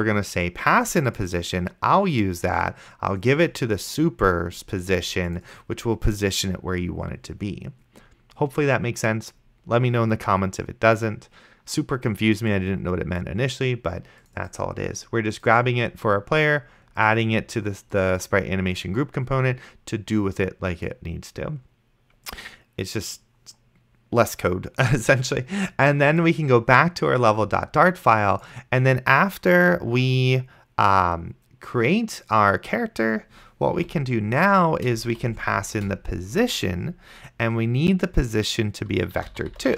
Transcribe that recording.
we're going to say pass in a position. I'll use that. I'll give it to the supers position, which will position it where you want it to be. Hopefully that makes sense. Let me know in the comments if it doesn't. Super confused me. I didn't know what it meant initially, but that's all it is. We're just grabbing it for our player, adding it to the sprite animation group component to do with it like it needs to. It's just less code essentially. And then we can go back to our level.dart file. And then after we create our character, what we can do now is we can pass in the position, and we need the position to be a vector too.